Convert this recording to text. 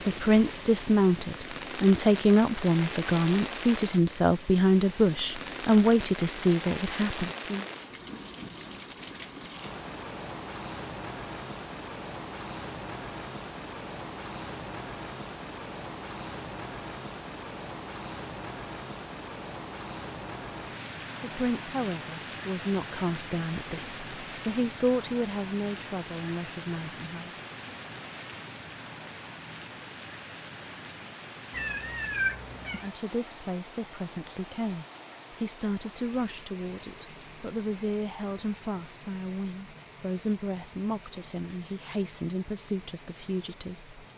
The prince dismounted, and taking up one of the garments, seated himself behind a bush and waited to see what would happen. The prince, however, was not cast down at this, for he thought he would have no trouble in recognising her. And to this place they presently came. He started to rush toward it, but the Vizir held him fast by a wing. Frozen Breath mocked at him, and he hastened in pursuit of the fugitives.